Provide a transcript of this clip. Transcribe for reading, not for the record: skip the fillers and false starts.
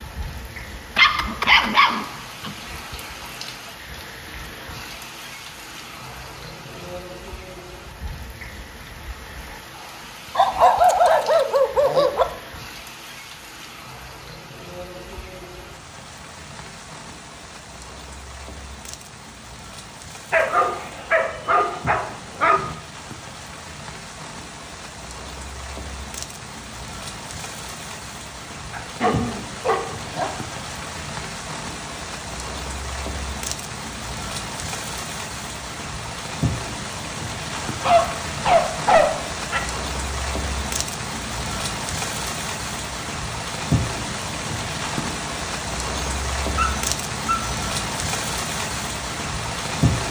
(no speech)